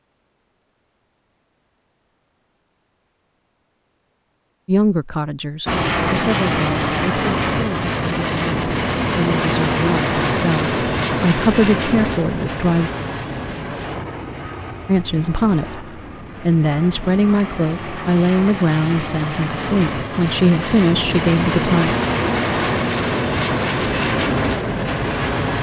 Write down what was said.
Younger cottagers, for several times, they placed food before the meal, and they reserved water for themselves, and covered it carefully with dry branches upon it. And then, spreading my cloak, I lay on the ground and sank into sleep. When she had finished, she gave the baton.